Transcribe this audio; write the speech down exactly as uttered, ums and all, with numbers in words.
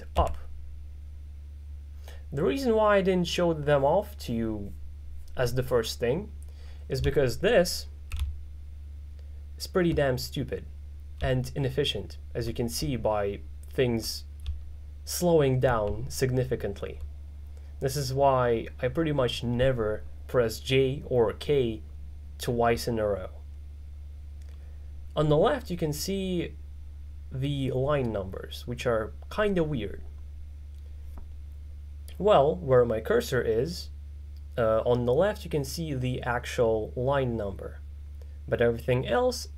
up. The reason why I didn't show them off to you as the first thing is because this is pretty damn stupid and inefficient, as you can see by things slowing down significantly. This is why I pretty much never press J or K twice in a row. On the left you can see the line numbers, which are kind of weird. Well, where my cursor is, uh, on the left you can see the actual line number, but everything else